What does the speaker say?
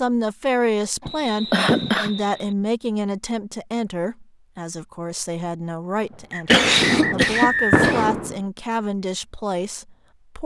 some nefarious plan, and that in making an attempt to enter, as of course they had no right to enter, a block of flats in Cavendish Place,